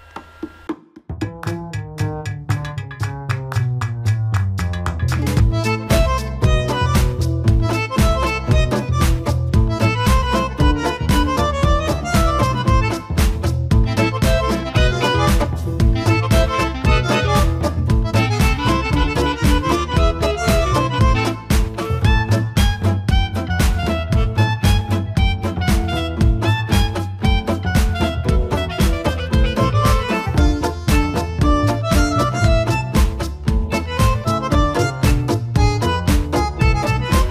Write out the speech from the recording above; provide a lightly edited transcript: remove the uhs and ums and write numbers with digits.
(no speech)